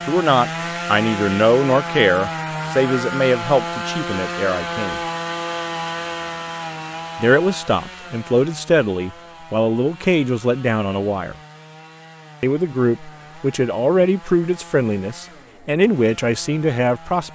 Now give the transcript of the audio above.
True or not, I neither know nor care, save as it may have helped to cheapen it ere I came. There it was stopped, and floated steadily, while a little cage was let down on a wire. They were the group which had already proved its friendliness, and in which I seemed to have prospects